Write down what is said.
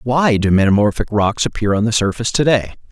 Why do metamorphic rocks appear on the surface today?